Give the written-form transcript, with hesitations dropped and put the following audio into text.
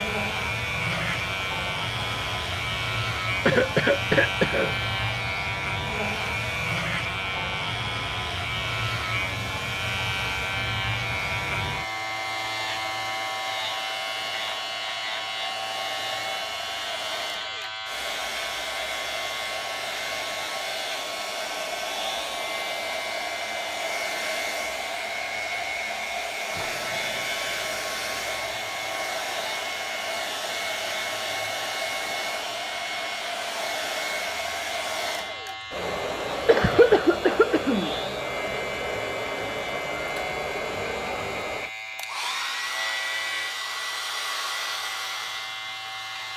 (no speech)